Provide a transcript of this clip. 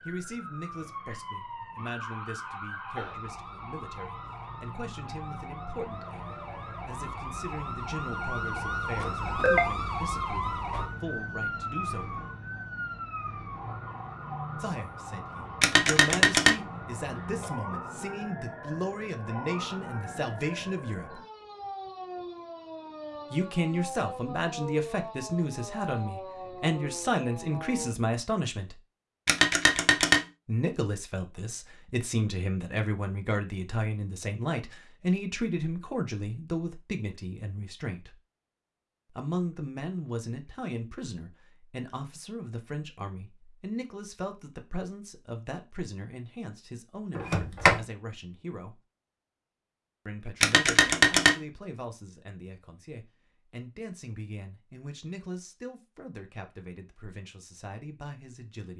He received Nicholas brusquely, imagining this to be characteristically military, and questioned him with an important air, as if considering the general progress of affairs and approving or disapproving with a full right to do so. "Sire," said he, "Your Majesty is at this moment singing the glory of the nation and the salvation of Europe. You can yourself imagine the effect this news has had on me, and your silence increases my astonishment." Nicholas felt this. It seemed to him that everyone regarded the Italian in the same light, and he treated him cordially, though with dignity and restraint. Among the men was an Italian prisoner, an officer of the French army, and Nicholas felt that the presence of that prisoner enhanced his own appearance as a Russian hero. In Petrograd, actually play valses and the Éconcier, and dancing began, in which Nicholas still further captivated the provincial society by his agility.